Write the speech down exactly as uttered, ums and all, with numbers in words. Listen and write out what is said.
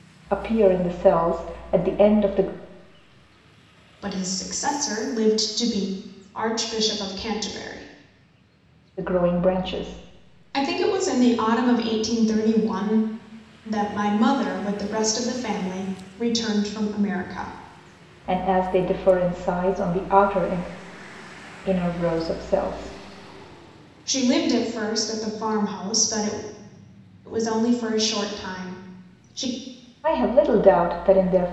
appear in the cells at the end of the... But his successor lived to be Archbishop of Canterbury. The growing branches. I think it was in the autumn of eighteen thirty-one that my mother, with the rest of the family, returned from America. And as they differ in size on the outer and inner rows of cells. She lived at first at the farmhouse, but it, it was only for a short time. She... I have little doubt that in their